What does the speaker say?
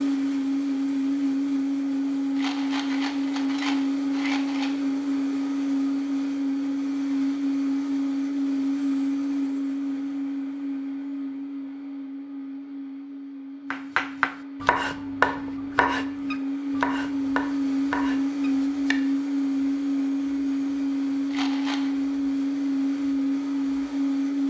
(no speech)